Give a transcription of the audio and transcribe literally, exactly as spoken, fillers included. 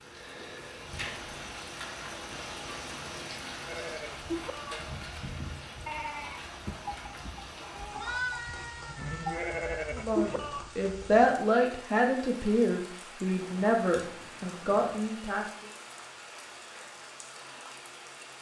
If that light hadn't appeared, we'd never have gotten past it.